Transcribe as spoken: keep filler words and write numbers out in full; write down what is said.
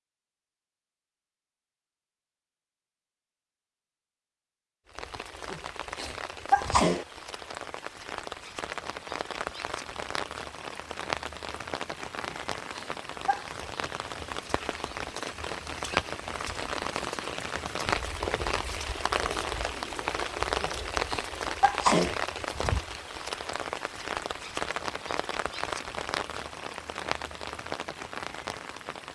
(no speech)